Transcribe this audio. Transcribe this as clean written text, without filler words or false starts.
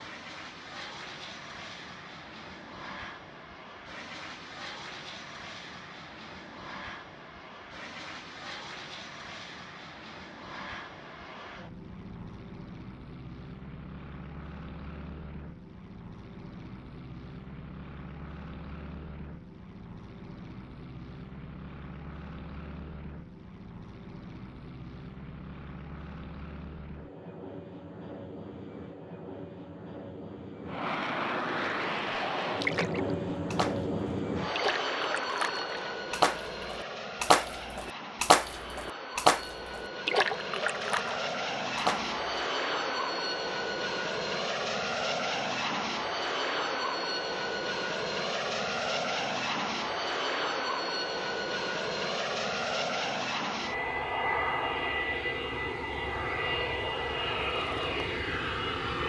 (no speech)